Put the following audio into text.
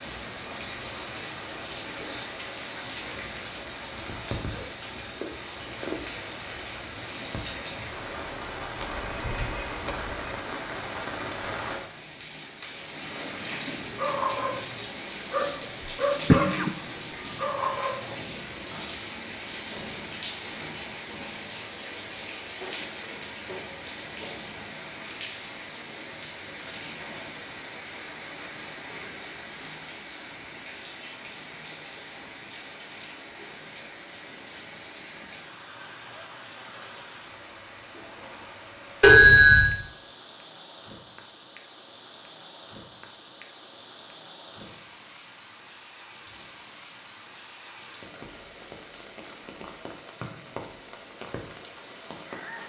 (no speech)